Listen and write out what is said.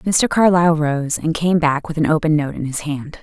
Mr. Carlyle rose and came back with an open note in his hand.